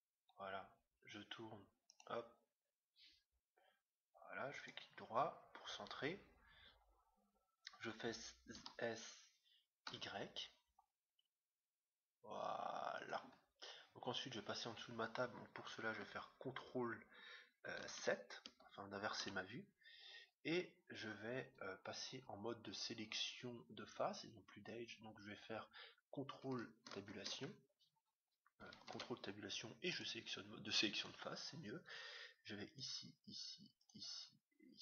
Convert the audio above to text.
Voilà, je tourne, hop. Voilà, je fais clic droit pour centrer. Je fais S, Y. Voilà. Donc ensuite, je vais passer en dessous de ma table. Donc pour cela, je vais faire CTRL 7 afin d'inverser ma vue. Et je vais passer en mode de sélection de face et non plus d'edge. Donc je vais faire CTRL tabulation. CTRL tabulation et je sélectionne mode de sélection de face, c'est mieux. Je vais ici, ici, ici,